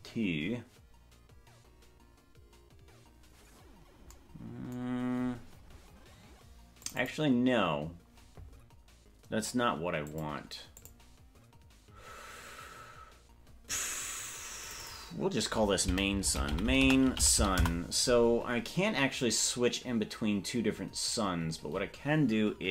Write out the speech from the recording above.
2. Actually, no. That's not what I want. We'll just call this main sun. Main sun. So I can't actually switch in between 2 different suns, but what I can do